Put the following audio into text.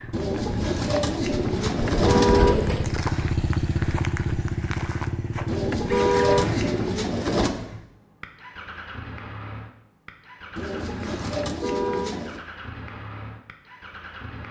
(no speech)